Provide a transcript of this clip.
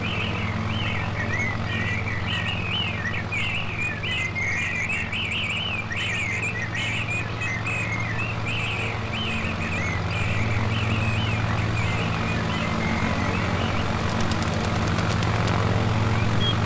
(no speech)